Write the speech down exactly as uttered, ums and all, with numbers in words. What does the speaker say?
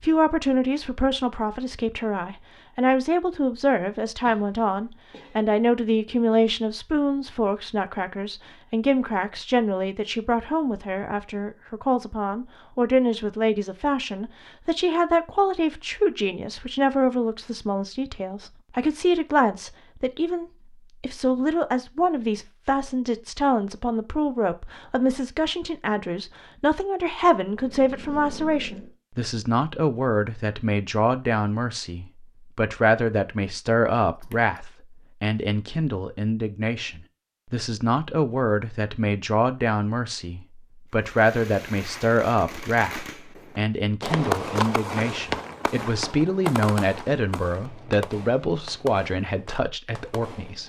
Few opportunities for personal profit escaped her eye, and I was able to observe, as time went on, and I noted the accumulation of spoons, forks, nutcrackers, and gimcracks generally that she brought home with her after her calls upon, or dinners with ladies of fashion, that she had that quality of true genius which never overlooks the smallest details. I could see at a glance that even if so little as one of these fastened its talons upon the pearl rope of Missus Gushington Andrews, nothing under heaven could save it from laceration. This is not a word that may draw down mercy, but rather that may stir up wrath, and enkindle indignation. This is not a word that may draw down mercy, but rather that may stir up wrath, and enkindle indignation. It was speedily known at Edinburgh that the rebel squadron had touched at the Orkneys,